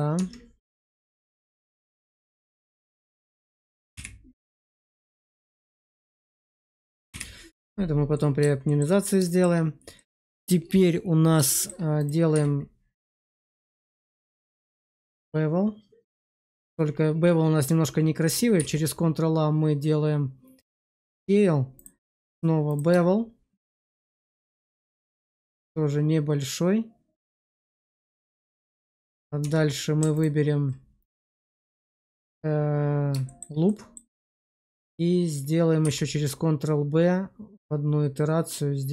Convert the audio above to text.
Это мы потом при оптимизации сделаем. Теперь у нас делаем bevel. Только bevel у нас немножко некрасивый. Через Ctrl-A мы делаем scale. Снова bevel. Тоже небольшой. Дальше мы выберем loop. И сделаем еще через Ctrl-B одну итерацию.